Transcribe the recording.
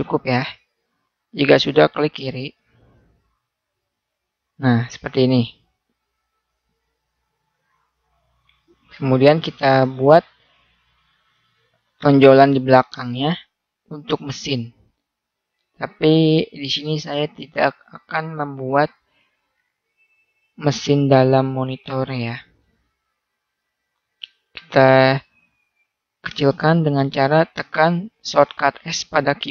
Cukup ya. Jika sudah, klik kiri. Nah, seperti ini. Kemudian kita buat tonjolan di belakangnya untuk mesin. Tapi di sini saya tidak akan membuat mesin dalam monitor ya. Kita kecilkan dengan cara tekan shortcut S pada keyboard.